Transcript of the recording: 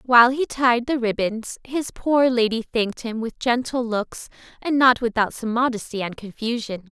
While he tied the ribbons, his poor lady thanked him with gentle looks, and not without some modesty and confusion.